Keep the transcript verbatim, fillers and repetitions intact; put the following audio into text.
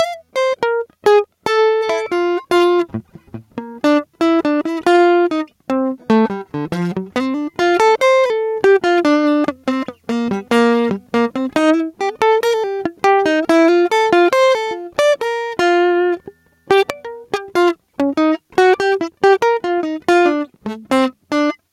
(no speech)